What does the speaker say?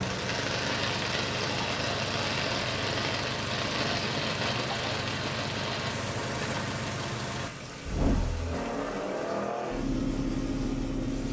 (no speech)